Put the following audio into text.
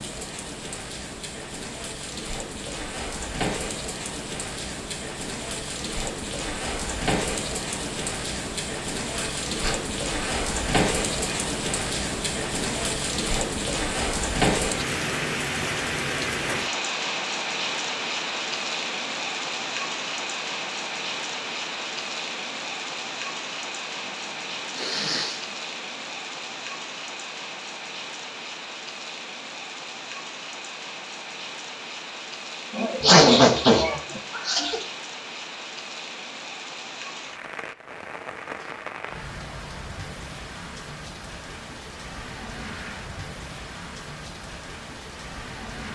(no speech)